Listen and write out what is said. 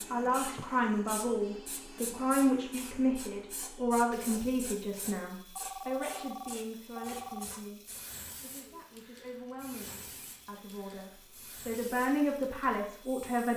Our last crime above all, the crime which we committed, or rather completed just now. O wretched beings who are listening to me, it is that which is overwhelming us out of order. So the burning of the palace ought to have